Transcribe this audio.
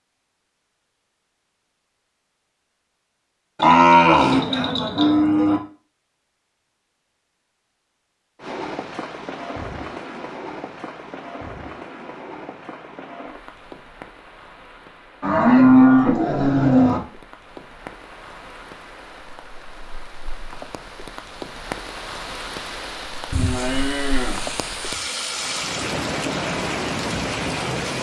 (no speech)